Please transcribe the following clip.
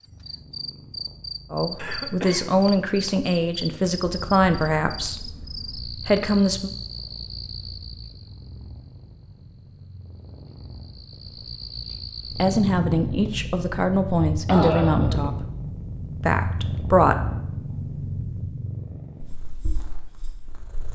Oh, with his own increasing age and physical decline, perhaps, had come this... as inhabiting each of the cardinal points and every mountaintop. Fact. Brought.